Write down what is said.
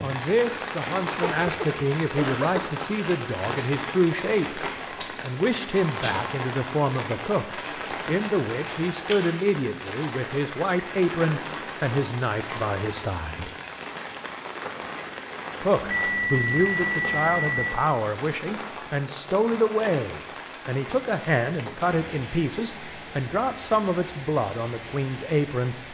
On this, the huntsman asked the king if he would like to see the dog in his true shape, and wished him back into the form of the cook, into which he stood immediately with his white apron and his knife by his side. Cook, who knew that the child had the power of wishing, and stole it away, and he took a hen and cut it in pieces, and dropped some of its blood on the queen's apron